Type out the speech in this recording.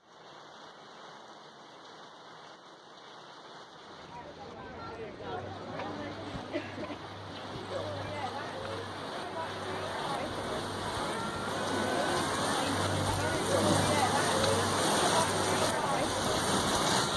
(no speech)